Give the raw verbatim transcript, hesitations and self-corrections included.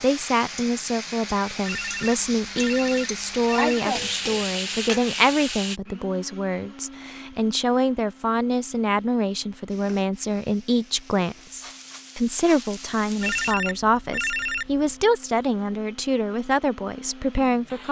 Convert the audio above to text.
They sat in a circle about him, listening eagerly to story after story, forgetting everything but the boy's words, and showing their fondness and admiration for the romancer in each glance. Considerable time in his father's office, he was still studying under a tutor with other boys, preparing for college.